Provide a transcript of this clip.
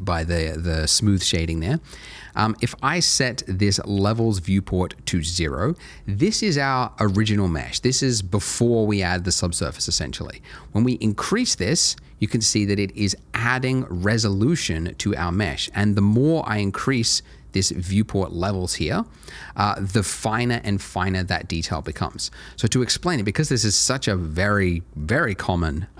by the smooth shading there. If I set this levels viewport to 0, this is our original mesh. This is before we add the subsurface, essentially. When we increase this, you can see that it is adding resolution to our mesh. And the more I increase this viewport levels here, the finer and finer that detail becomes. So to explain it, because this is such a very, very common